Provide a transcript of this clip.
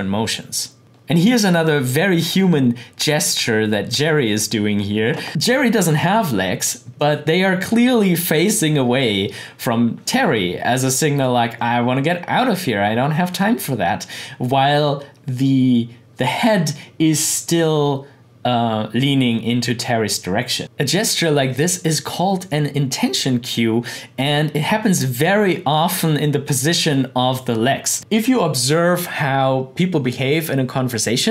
motions. And here's another very human gesture that Jerry is doing here. Jerry doesn't have legs, but they are clearly facing away from Terry as a signal like, I want to get out of here, I don't have time for that. While the head is still leaning into Terry's direction. A gesture like this is called an intention cue, and it happens very often in the position of the legs. If you observe how people behave in a conversation,